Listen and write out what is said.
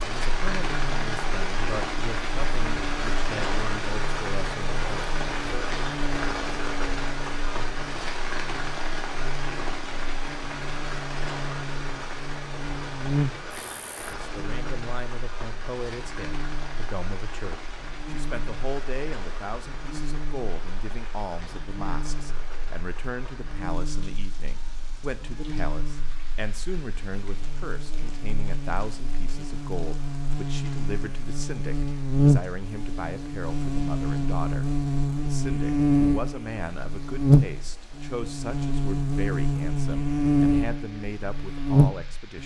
Returned to the palace in the evening, went to the palace, and soon returned with a purse containing 1,000 pieces of gold, which she delivered to the syndic, desiring him to buy apparel for the mother and daughter. The syndic, who was a man of a good taste, chose such as were very handsome, and had them made up with all expedition.